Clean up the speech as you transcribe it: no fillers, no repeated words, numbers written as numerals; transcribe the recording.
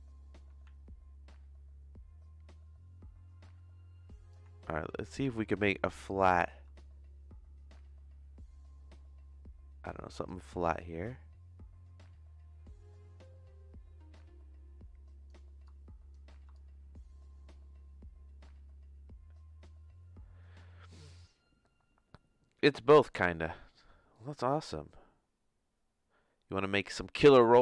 Alright, let's see if we can make a flat. I don't know, something flat here. It's both, kinda. Well, that's awesome. You want to make some killer roll?